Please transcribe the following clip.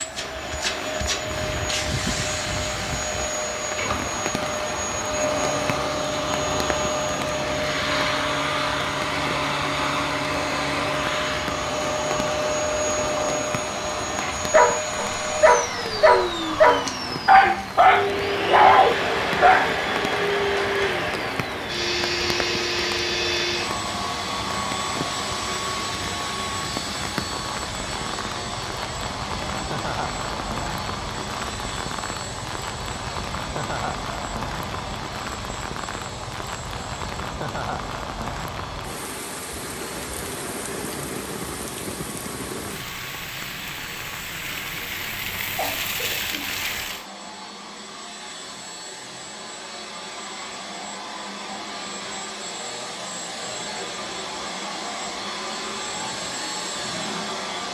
(no speech)